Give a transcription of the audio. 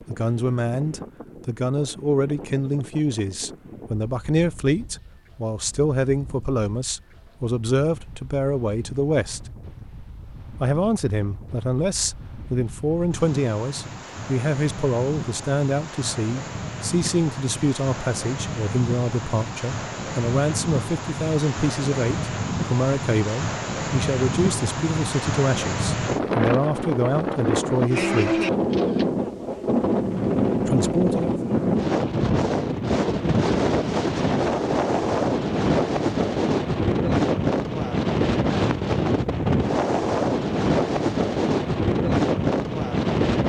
The guns were manned, the gunners already kindling fuses, when the buccaneer fleet, while still heading for Palomas, was observed to bear away to the west. I have answered him that unless, within 24 hours, we have his parole to stand out to sea, ceasing to dispute our passage or hinder our departure, and a ransom of 50,000 pieces of 8 for Maracaibo, we shall reduce this beautiful city to ashes, and thereafter go out and destroy his fleet. Transporting.